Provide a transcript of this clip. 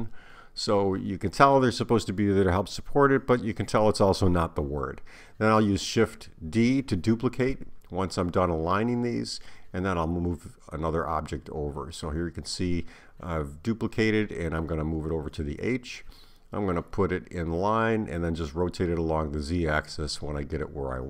So you can tell they're supposed to be there to help support it, but you can tell it's also not the word. Then I'll use Shift-D to duplicate once I'm done aligning these, and then I'll move another object over. So here you can see I've duplicated, and I'm going to move it over to the H. I'm going to put it in line and then just rotate it along the Z-axis when I get it where I want.